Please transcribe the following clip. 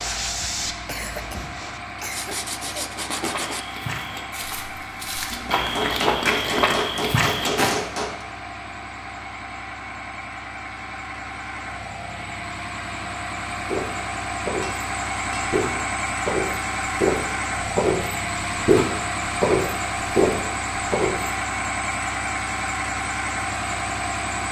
(no speech)